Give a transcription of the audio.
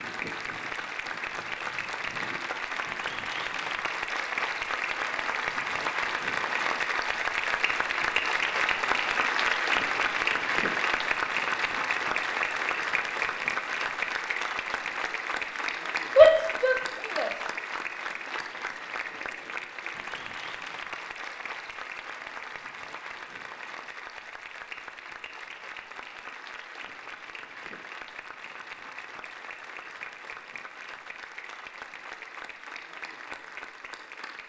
(no speech)